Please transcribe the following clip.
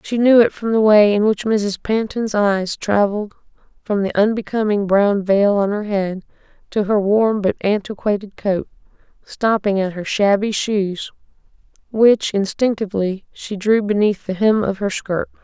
She knew it from the way in which Mrs. Panton's eyes traveled from the unbecoming brown veil on her head to her warm but antiquated coat, stopping at her shabby shoes, which, instinctively, she drew beneath the hem of her skirt.